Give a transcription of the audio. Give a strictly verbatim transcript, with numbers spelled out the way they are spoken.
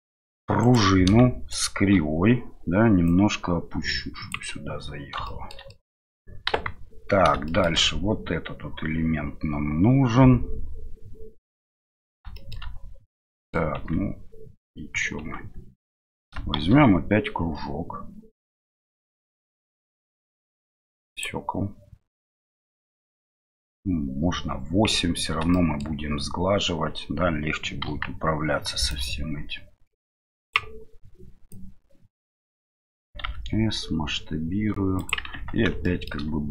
пружину с кривой, да, немножко опущу, чтобы сюда заехало. Так, дальше вот этот вот элемент нам нужен. Так, ну и что мы? Возьмем опять кружок. Секл. Можно восемь, все равно мы будем сглаживать, да, легче будет управляться со всем этим. S масштабирую и опять как бы